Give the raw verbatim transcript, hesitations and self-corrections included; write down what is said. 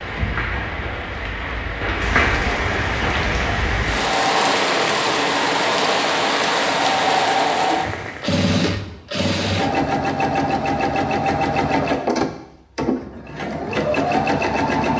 (no speech)